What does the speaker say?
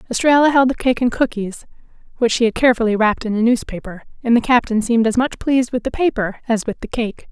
Estrella held the cake and cookies, which she had carefully wrapped in a newspaper, and the captain seemed as much pleased with the paper as with the cake.